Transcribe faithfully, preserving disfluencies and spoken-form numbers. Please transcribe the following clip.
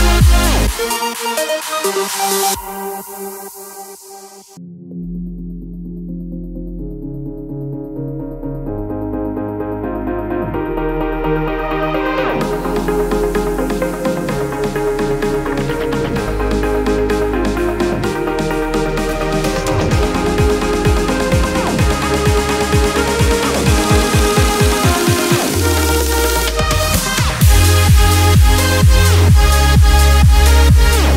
(no speech)